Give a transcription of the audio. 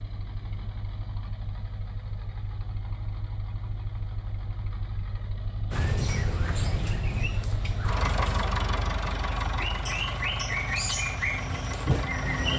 (no speech)